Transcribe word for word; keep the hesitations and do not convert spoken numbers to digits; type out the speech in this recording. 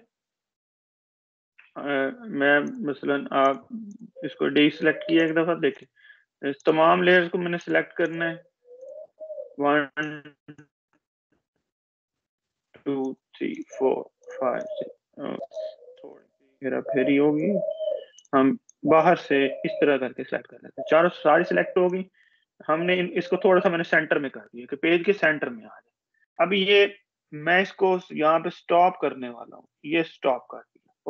मैं मसलन आप इसको डी सिलेक्ट किया एक दफा, देखिए इस तमाम लेयर्स को मैंने सिलेक्ट करना है, one two three four five six, फिर फिर ही होगी, हम बाहर से इस तरह करके सिलेक्ट कर लेते हैं, चारों सारी सिलेक्ट होगी। हमने इसको थोड़ा सा मैंने सेंटर में कर दिया कि पेज के सेंटर में आ जाए। अब ये मैं इसको यहाँ पे स्टॉप करने वाला हूँ, ये स्टॉप कर दिया,